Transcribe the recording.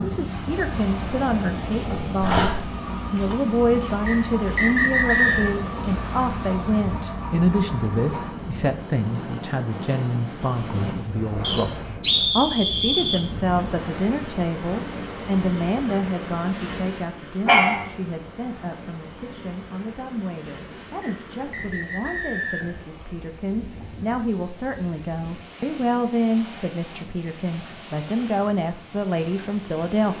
Mrs. Peterkins put on her cape bonnet, and the little boys got into their India rubber boots, and off they went. In addition to this, he set things which had the genuine sparkle of the old rock. All had seated themselves at the dinner table, and Amanda had gone to take out the dinner she had sent up from the kitchen on the dumbwaiter. "That is just what he wanted," said Mrs. Peterkin. "Now he will certainly go." "Very well then," said Mr. Peterkin. "Let them go and ask the lady from Philadelphia."